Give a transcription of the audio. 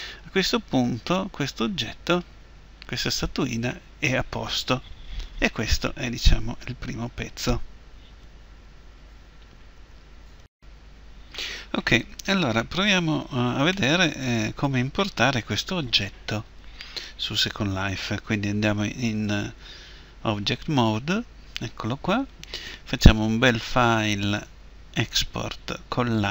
A questo punto questo oggetto, questa statuina è a posto, e questo è, diciamo, il primo pezzo. Ok, allora proviamo a vedere come importare questo oggetto su Second Life. Quindi andiamo in Object Mode, eccolo qua, facciamo un bel file export con